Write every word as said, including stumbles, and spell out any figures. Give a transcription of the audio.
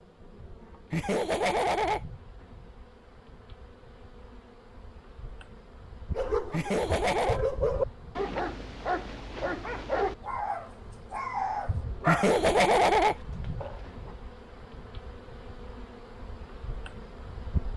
(no speech)